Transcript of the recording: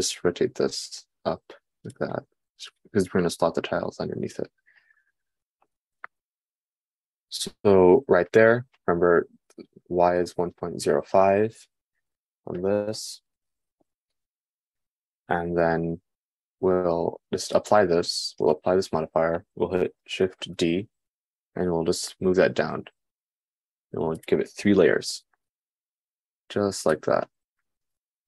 just rotate this up like that because we're going to slot the tiles underneath it. So right there, remember y is 1.05 on this. And then we'll just apply this. We'll apply this modifier. We'll hit Shift D and we'll just move that down. And we'll give it 3 layers, just like that.